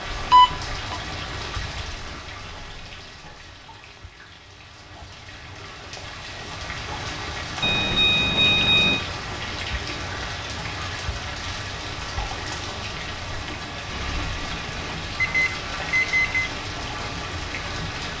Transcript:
(no speech)